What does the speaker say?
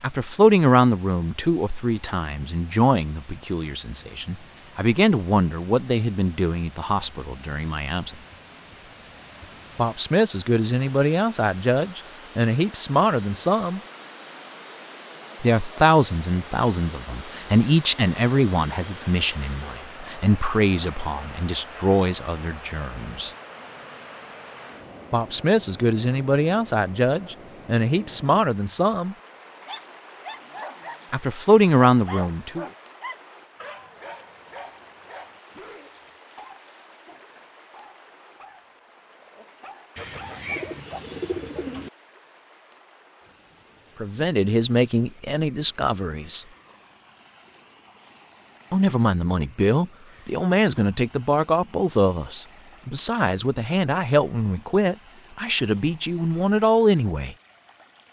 After floating around the room 2 or 3 times, enjoying the peculiar sensation, I began to wonder what they had been doing at the hospital during my absence. Pop Smith's as good as anybody else, I'd judge, and a heap smarter than some. There are thousands and thousands of them, and each and every one has its mission in life, and preys upon and destroys other germs. Pop Smith's as good as anybody else, I'd judge, and a heap smarter than some. After floating around the room 2... prevented his making any discoveries. Oh, never mind the money, Bill. The old man's going to take the bark off both of us. Besides, with the hand I held when we quit, I should have beat you and won it all anyway.